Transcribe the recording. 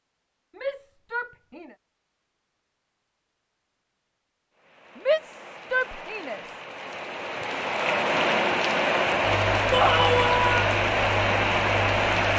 Mr. Penis. Mr. Penis.